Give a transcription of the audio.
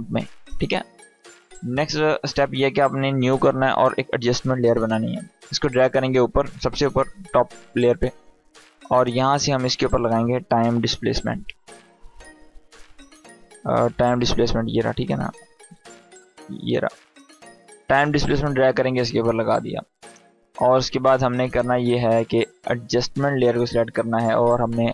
में, ठीक है। नेक्स्ट स्टेप ये है कि आपने न्यू करना है और एक एडजस्टमेंट लेयर बनानी है। इसको ड्रैग करेंगे ऊपर, सबसे ऊपर टॉप लेयर पे, और यहाँ से हम इसके ऊपर लगाएंगे टाइम डिस्प्लेसमेंट। टाइम डिस्प्लेसमेंट ये रहा, ठीक है ना, ये रहा टाइम डिस्प्लेसमेंट। ड्रैग करेंगे, इसके ऊपर लगा दिया। और उसके बाद हमने करना ये है कि एडजस्टमेंट लेयर को सिलेक्ट करना है और हमने